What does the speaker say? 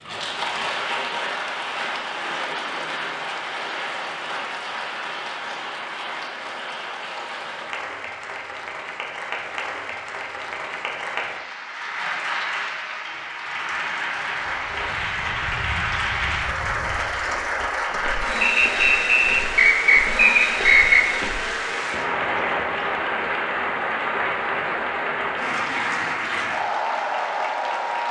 (no speech)